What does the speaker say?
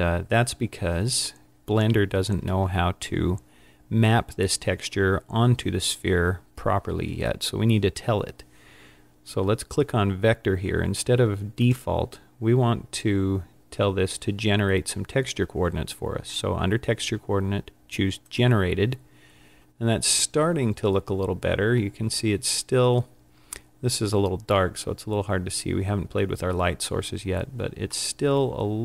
that's because Blender doesn't know how to map this texture onto the sphere properly yet, so we need to tell it. So let's click on Vector here. Instead of default, we want to tell this to generate some texture coordinates for us. So under texture coordinate, choose generated, and that's starting to look a little better. You can see it's still, this is a little dark, so it's a little hard to see. We haven't played with our light sources yet, but it's still a